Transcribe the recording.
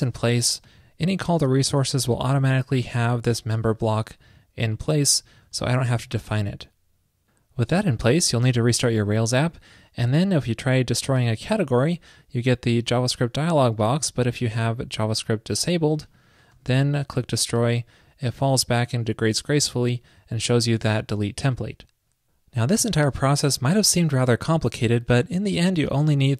in place, any call to resources will automatically have this member block in place, so I don't have to define it. With that in place, you'll need to restart your Rails app, and then if you try destroying a category, you get the JavaScript dialog box, but if you have JavaScript disabled, then click Destroy. It falls back and degrades gracefully and shows you that delete template. Now this entire process might have seemed rather complicated, but in the end you only need